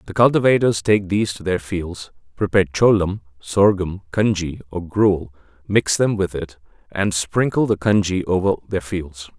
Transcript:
The cultivators take these to their fields, prepare cholam, sorghum, kanji or gruel, mix them with it, and sprinkle the kanji over their fields.